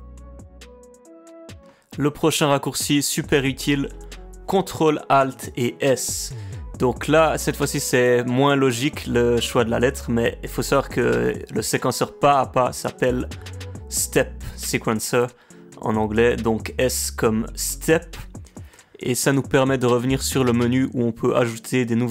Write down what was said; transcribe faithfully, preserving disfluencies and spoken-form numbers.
Le prochain raccourci, super utile, contrôle alt et S. Donc là, cette fois-ci, c'est moins logique le choix de la lettre, mais il faut savoir que le séquenceur pas à pas s'appelle Step Sequencer en anglais, donc S comme Step. Et ça nous permet de revenir sur le menu où on peut ajouter des nouveaux